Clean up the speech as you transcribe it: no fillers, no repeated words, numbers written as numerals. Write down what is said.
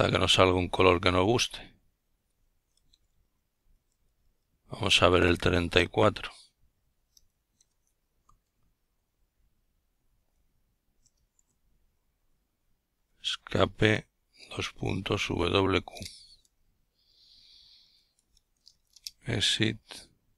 que nos salga un color que nos guste. Vamos a ver el 34. Escape, 2 puntos, WQ. Exit.